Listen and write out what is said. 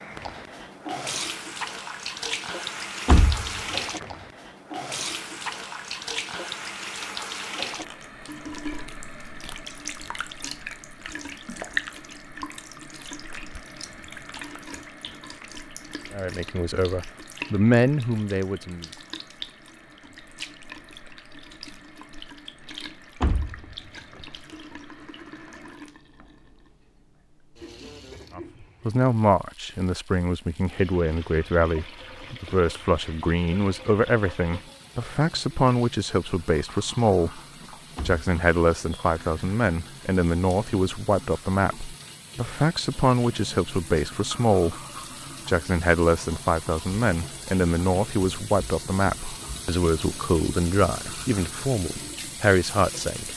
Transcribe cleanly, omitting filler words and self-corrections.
Merrymaking was over. The men whom they were to meet. It was now March, and the spring was making headway in the Great Valley. The first flush of green was over everything. The facts upon which his hopes were based were small. Jackson had less than 5,000 men, and in the north he was wiped off the map. The facts upon which his hopes were based were small. Jackson had less than 5,000 men, and in the north he was wiped off the map. His words were cold and dry, even formal. Harry's heart sank.